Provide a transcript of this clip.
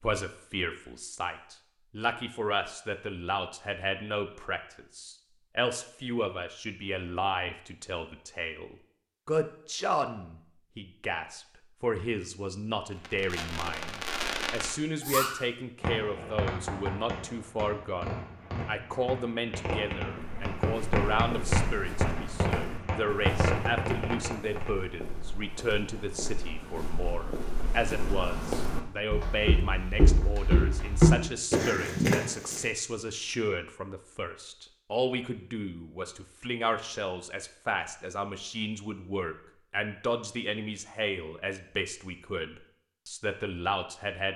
'Twas a fearful sight. Lucky for us that the louts had had no practice, else few of us should be alive to tell the tale. "Good John," he gasped, for his was not a daring mind. As soon as we had taken care of those who were not too far gone, I called the men together and caused a round of spirits to be served. The rest, after loosing their burdens, returned to the city for more. As it was, they obeyed my next orders in such a spirit that success was assured from the first. All we could do was to fling our shells as fast as our machines would work and dodge the enemy's hail as best we could, so that the louts had had